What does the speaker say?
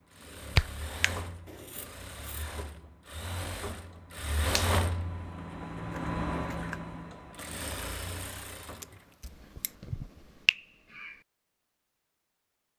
(no speech)